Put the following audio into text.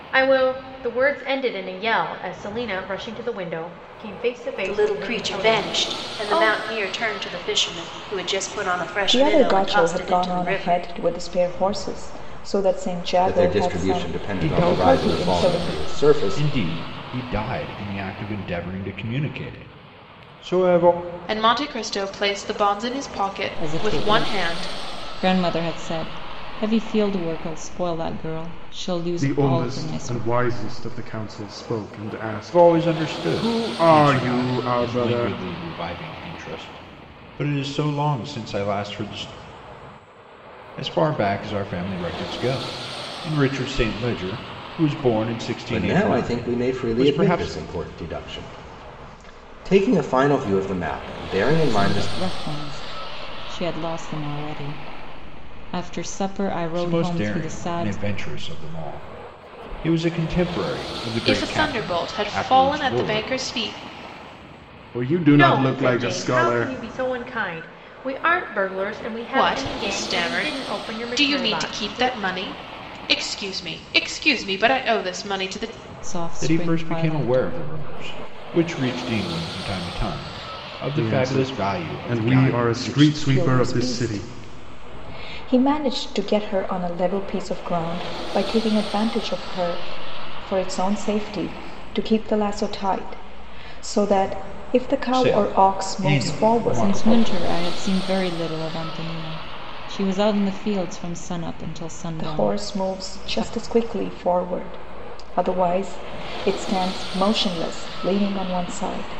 I will. The words ended in a yell as Selena, rushing to the window, came face to face. The little creature vanished, and the mountaineer turned to the fisherman, who had just put on a fresh minnow and tossed it into the river. The other gaucho had gone on ahead with the spare horses, so that St. Jago had distribution depended on the rise and fall of the surface. Indeed, he died in the act of endeavoring to communicate it. And Monte Cristo placed the bonds in his pocket with one hand. Grandmother had said, "Heavy field work will spoil that girl. She'll lose all her nice." The oldest and wisest of the council spoke and asked, "I've always understood. Who are you, our brother?" Reviving interest. But it is so long since I last heard the story. As far back as our family records go, and Richard St. Ledger, who was born in 1689. But now I think we may freely admit this important deduction. Taking a final view of the map, and bearing in mind this... rough ones. She had lost them already. After supper, I rode home through the sad... and adventurous of them all. He was a contemporary of the great If a thunderbolt had fallen at the banker's feet... Well, you do not look like a scholar. How can you be so unkind? We aren't burglars, and we haven't any games. What? He stammered. Do you mean to keep that money? Excuse me, but I owe this money to the... Soft that he first became aware of the rumors, which reached England from time to time, of the fabulous value of and we are a street sweeper of this city. He managed to get her on a level piece of ground by taking advantage of her for its own safety, to keep the lasso tight, so that if the cow or ox moves forward... Since winter I had seen very little of Antonina. She was out in the fields from sunup until sundown. The horse moves just as quickly forward. Otherwise, it stands motionless, leaning on one side.